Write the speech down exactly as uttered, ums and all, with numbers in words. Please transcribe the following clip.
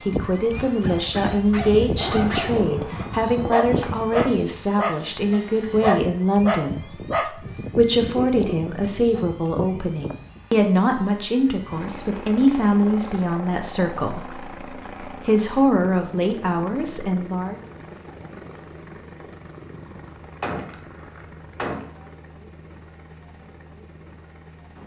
He quitted the militia and engaged in trade, having brothers already established in a good way in London, which afforded him a favorable opening. He had not much intercourse with any families beyond that circle. His horror of late hours and large